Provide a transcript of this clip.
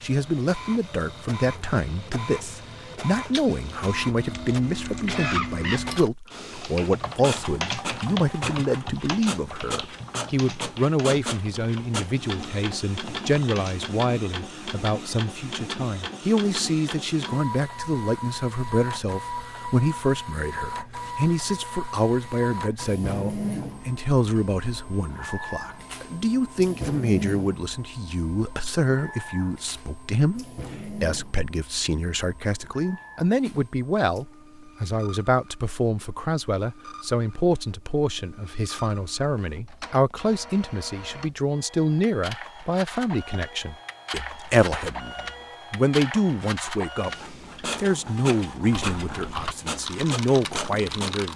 She has been left in the dark from that time to this, not knowing how she might have been misrepresented by Miss Gwilt, or what falsehood you might have been led to believe of her. He would run away from his own individual case and generalise widely about some future time. He only sees that she has gone back to the likeness of her better self when he first married her, and he sits for hours by her bedside now and tells her about his wonderful clock. Do you think the Major would listen to you, sir, if you spoke to him? Asked Pedgift Senior sarcastically. And then it would be well, as I was about to perform for Crasweller so important a portion of his final ceremony, our close intimacy should be drawn still nearer by a family connection. Adelheid, when they do once wake up, there's no reasoning with their obstinacy and no quieting their